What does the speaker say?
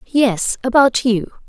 Yes, about you.